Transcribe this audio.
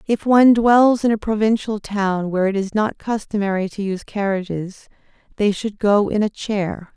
If one dwells in a provincial town where it is not customary to use carriages, they should go in a chair.